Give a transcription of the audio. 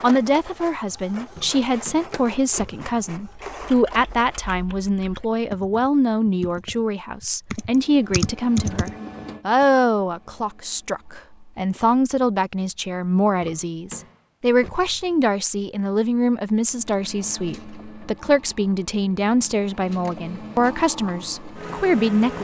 On the death of her husband, she had sent for his second cousin, who at that time was in the employ of a well-known New York jewelry house, and he agreed to come to her. Oh, a clock struck, and Thong settled back in his chair more at his ease. They were questioning Darcy in the living room of Mrs. Darcy's suite, the clerks being detained downstairs by Mulligan. For our customers, queer bead necklace.